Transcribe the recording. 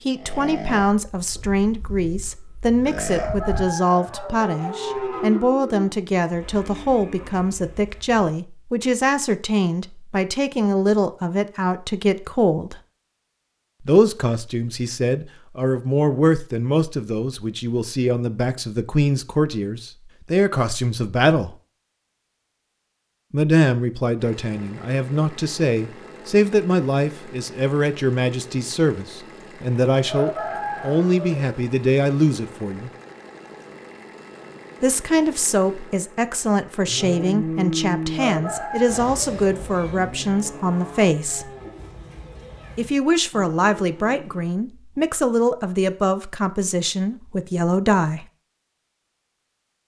Heat 20 pounds of strained grease, then mix it with the dissolved potash and boil them together till the whole becomes a thick jelly, which is ascertained by taking a little of it out to get cold. Those costumes, he said, are of more worth than most of those which you will see on the backs of the Queen's courtiers. They are costumes of battle. Madame, replied D'Artagnan, I have naught to say, save that my life is ever at your Majesty's service, and that I shall only be happy the day I lose it for you. This kind of soap is excellent for shaving and chapped hands. It is also good for eruptions on the face. If you wish for a lively bright green, mix a little of the above composition with yellow dye.